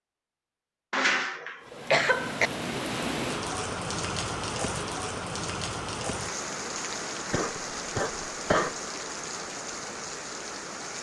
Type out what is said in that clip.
(no speech)